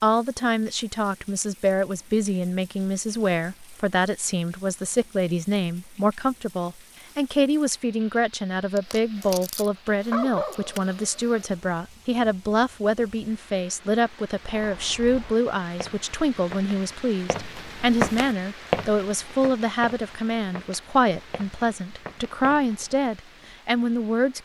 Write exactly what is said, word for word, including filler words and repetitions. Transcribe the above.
All the time that she talked, Missus Barrett was busy in making Missus Ware, for that it seemed was the sick lady's name, more comfortable, and Katy was feeding Gretchen out of a big bowl full of bread and milk which one of the stewards had brought. He had a bluff, weather-beaten face lit up with a pair of shrewd blue eyes which twinkled when he was pleased, and his manner, though it was full of the habit of command, was quiet and pleasant. To cry instead, and when the words